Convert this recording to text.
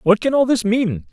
What can all this mean?